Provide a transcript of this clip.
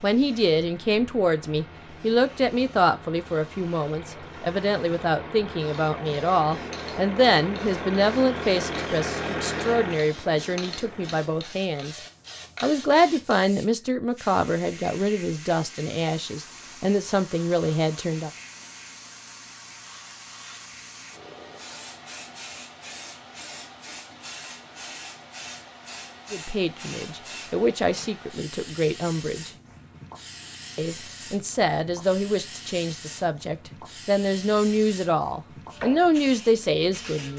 When he did, and came towards me, he looked at me thoughtfully for a few moments, evidently without thinking about me at all, and then his benevolent face expressed extraordinary pleasure, and he took me by both hands. I was glad to find that Mr. Micawber had got rid of his dust and ashes, and that something really had turned up. Good patronage, at which I secretly took great umbrage, and said, as though he wished to change the subject, "Then there's no news at all. And no news, they say, is good news."